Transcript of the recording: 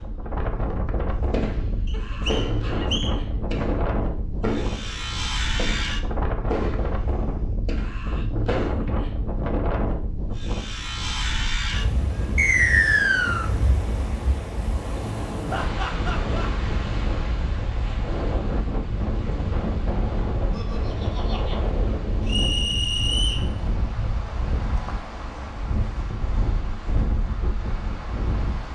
(no speech)